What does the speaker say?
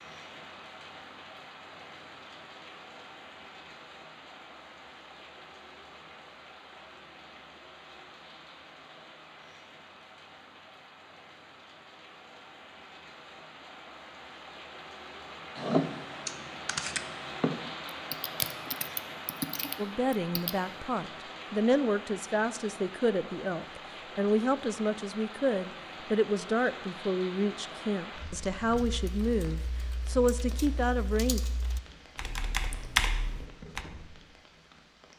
Bedding the back part. The men worked as fast as they could at the elk, and we helped as much as we could, but it was dark before we reached camp as to how we should move so as to keep out of range.